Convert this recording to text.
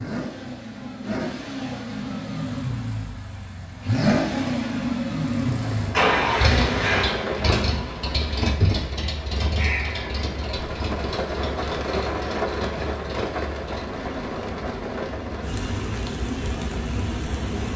(no speech)